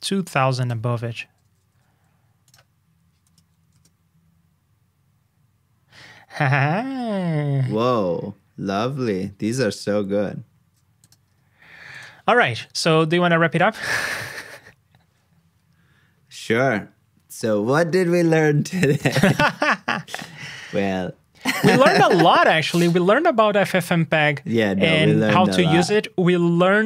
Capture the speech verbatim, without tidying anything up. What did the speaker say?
two thousand above it. Whoa, lovely. These are so good. All right. So do you want to wrap it up? Sure. So what did we learn today? Well, we learned a lot, actually. We learned about F F mpeg yeah, no, and how to lot. use it. We learned